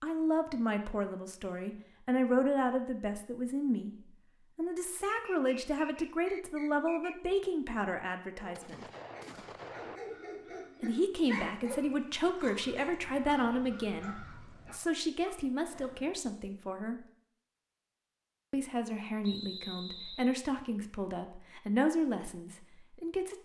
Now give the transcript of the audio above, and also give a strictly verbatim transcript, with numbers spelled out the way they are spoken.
I loved my poor little story, and I wrote it out of the best that was in me. And it is sacrilege to have it degraded to the level of a baking powder advertisement. And he came back and said he would choke her if she ever tried that on him again. So she guessed he must still care something for her. Louise has her hair neatly combed and her stockings pulled up and knows her lessons and gets a